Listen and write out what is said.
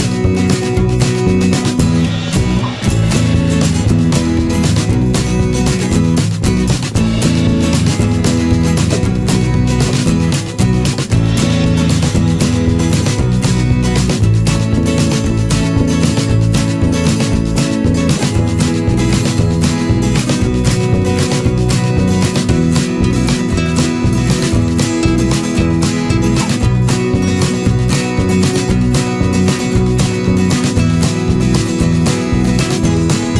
(no speech)